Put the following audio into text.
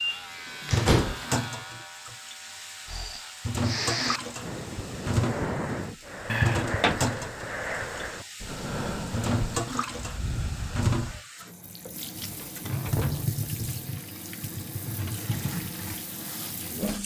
(no speech)